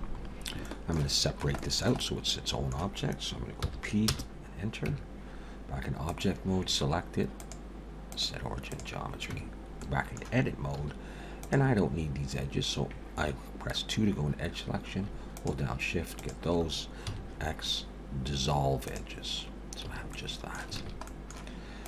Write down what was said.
I'm going to separate this out so it's its own object. So I'm going to go P and enter. Back in object mode, select it, set origin geometry. Back in edit mode, and I don't need these edges, so I press 2 to go in edge selection, hold down shift, get those, X, dissolve edges. So I have just that.